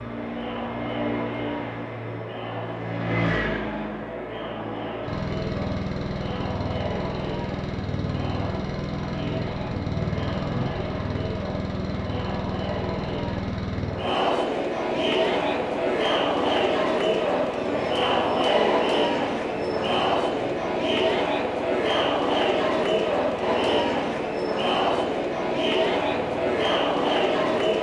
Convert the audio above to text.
(no speech)